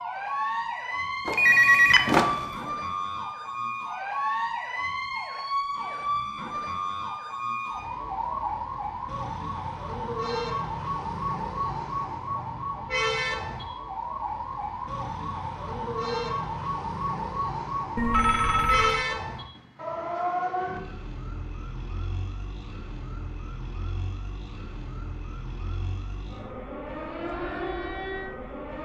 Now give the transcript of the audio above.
(no speech)